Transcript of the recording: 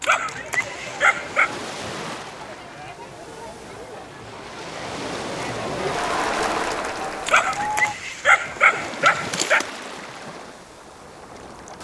(no speech)